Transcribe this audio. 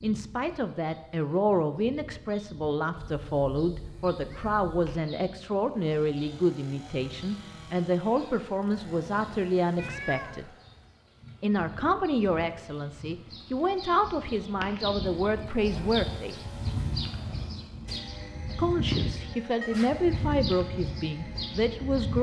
In spite of that, a roar of inexpressible laughter followed, for the crowd was an extraordinarily good imitation, and the whole performance was utterly unexpected. "In our company, Your Excellency, he went out of his mind over the word praiseworthy. Conscious, he felt in every fiber of his being that he was